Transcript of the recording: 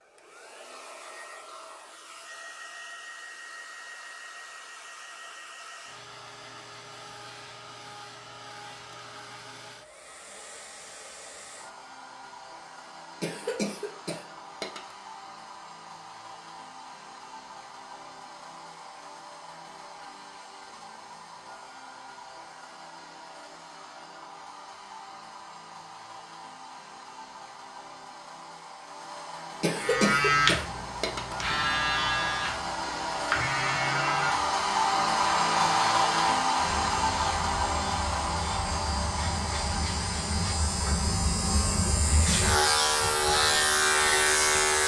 (no speech)